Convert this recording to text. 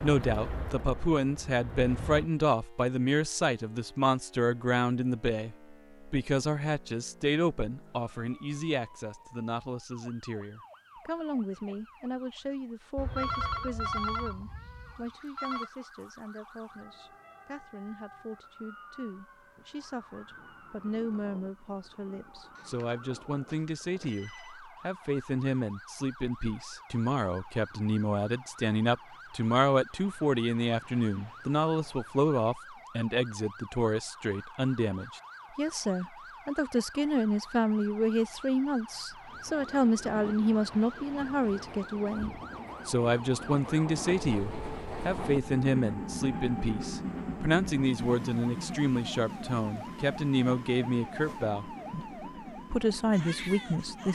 No doubt, the Papuans had been frightened off by the mere sight of this monster aground in the bay, because our hatches stayed open, offering easy access to the Nautilus's interior. Come along with me, and I will show you the 4 greatest quizzes in the room, my 2 younger sisters and their partners. Catherine had fortitude too. She suffered, but no murmur passed her lips. So I've just one thing to say to you. Have faith in him and sleep in peace. Tomorrow, Captain Nemo added, standing up, tomorrow at 2:40 in the afternoon, the Nautilus will float off and exit the Torres Strait undamaged. Yes, sir. And Dr. Skinner and his family were here 3 months. So I tell Mr. Allen he must not be in a hurry to get away. So I've just one thing to say to you. Have faith in him and sleep in peace. Pronouncing these words in an extremely sharp tone, Captain Nemo gave me a curt bow. Put aside this weakness, this